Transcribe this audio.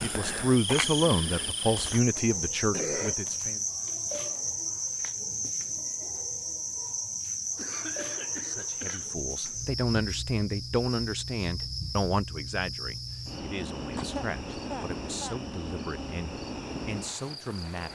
It was through this alone that the false unity of the church, with its such heavy fools. They don't understand. They don't understand. Don't want to exaggerate. It is only a scratch, but it was so deliberate and so dramatic.